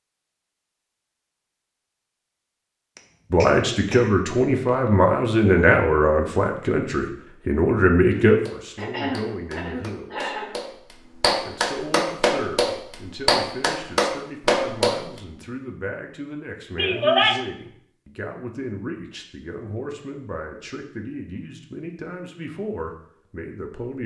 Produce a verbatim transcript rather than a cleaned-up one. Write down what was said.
Obliged to cover twenty-five miles in an hour on flat country in order to make up for slowly going in the hills. And so on third, until he finished his thirty-five miles and threw the bag to the next man who was waiting. He got within reach. The young horseman, by a trick that he had used many times before, made the pony